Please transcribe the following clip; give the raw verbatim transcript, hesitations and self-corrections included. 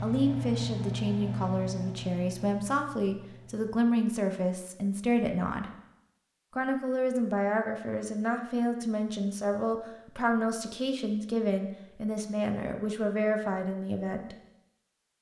A lean fish of the changing colors of the cherry swam softly to the glimmering surface and stared at Nod. Chroniclers and biographers have not failed to mention several prognostications given in this manner, which were verified in the event.